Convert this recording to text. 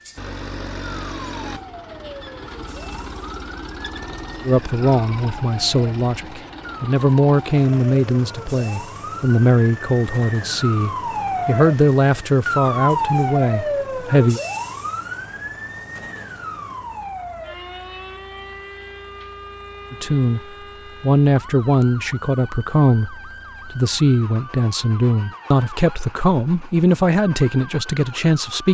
You're up the wrong with my silly logic. But nevermore came the maidens to play in the merry cold-hearted sea. He heard their laughter far out and away, heavy. Tune. One after one she caught up her comb, to the sea went Dancing Doon. Not have kept the comb, even if I had taken it just to get a chance of speaking.